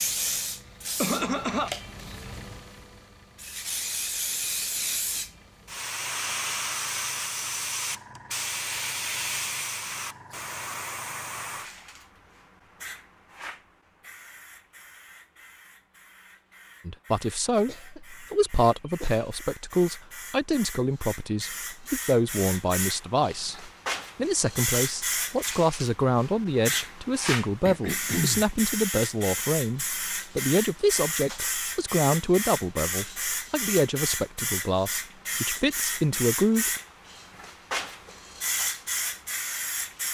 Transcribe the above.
But if so, it was part of a pair of spectacles identical in properties with those worn by Mr. Vice. In the second place, watch glasses are ground on the edge to a single bevel to snap into the bezel or frame, but the edge of this object was ground to a double bevel, like the edge of a spectacle glass, which fits into a groove